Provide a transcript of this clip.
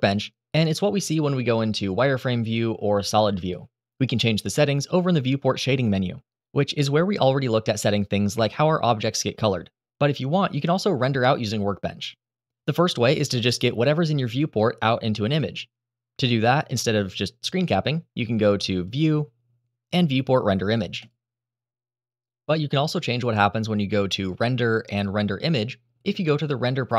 workbench, and it's what we see when we go into wireframe view or solid view. We can change the settings over in the viewport shading menu, which is where we already looked at setting things like how our objects get colored. But if you want, you can also render out using Workbench. The first way is to just get whatever's in your viewport out into an image. To do that, instead of just screen capping, you can go to View and Viewport Render Image. But you can also change what happens when you go to Render and Render Image if you go to the Render